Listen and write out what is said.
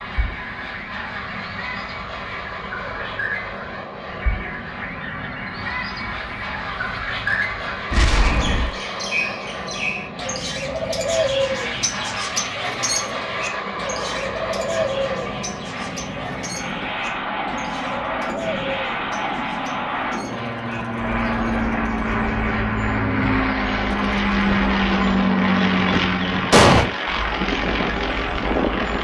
(no speech)